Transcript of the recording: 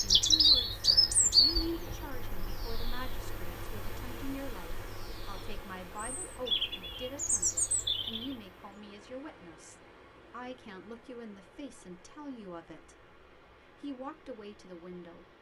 I can't look you in the face and tell you of it. He walked away to the window,